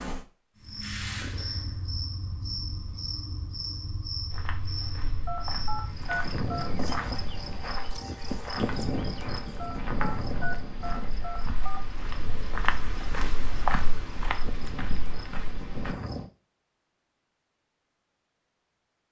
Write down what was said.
(no speech)